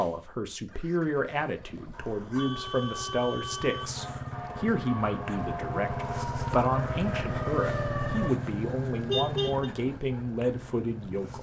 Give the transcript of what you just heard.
of her superior attitude toward rubes from the stellar Styx. Here he might be the director, but on ancient Earth he would be only one more gaping lead-footed yokel.